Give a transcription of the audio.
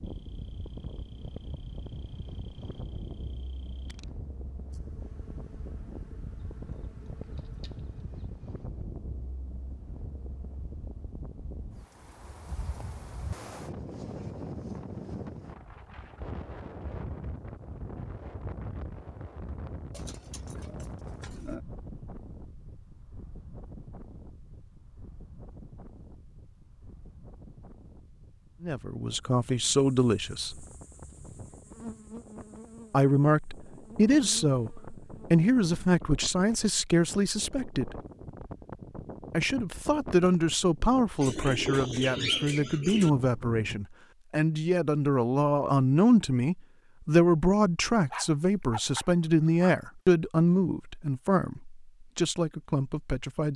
Never was coffee so delicious. I remarked, "It is so, and here is a fact which science has scarcely suspected. I should have thought that under so powerful a pressure of the atmosphere there could be no evaporation, and yet under a law unknown to me, there were broad tracts of vapor suspended in the air, stood unmoved and firm, just like a clump of petrified